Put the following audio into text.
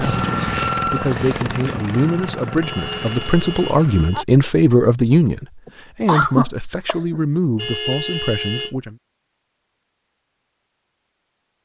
passages because they contain a luminous abridgment of the principal arguments in favor of the Union, and must effectually remove the false impressions which